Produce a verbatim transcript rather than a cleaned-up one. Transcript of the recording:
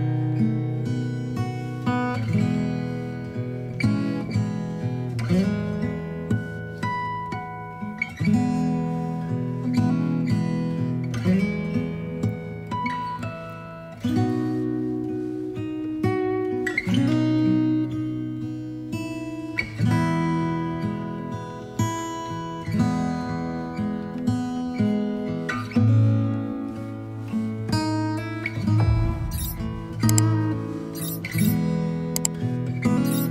(no speech)